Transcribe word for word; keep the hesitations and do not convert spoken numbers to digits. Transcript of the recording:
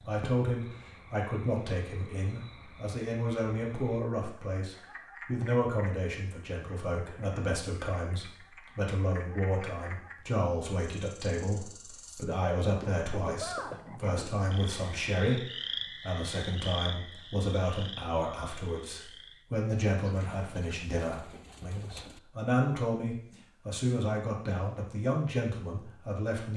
I told him I could not take him in, as the inn was only a poor, rough place, with no accommodation for gentlefolk at the best of times, let alone wartime. Charles waited at table, but I was up there twice, first time with some sherry, and the second time was about an hour afterwards, when the gentleman had finished dinner. A man told me, as soon as I got down, that the young gentleman had left